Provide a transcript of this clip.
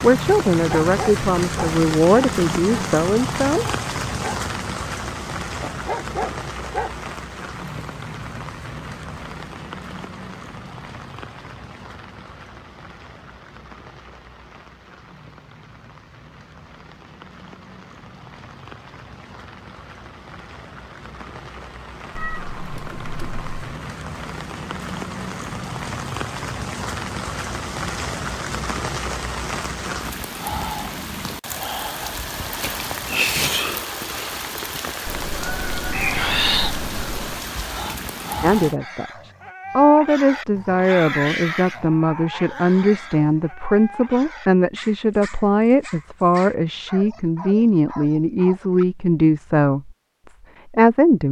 where children are directly promised a reward if they do so and so? And it as such. All that is desirable is that the mother should understand the principle and that she should apply it as far as she conveniently and easily can do so, as in doing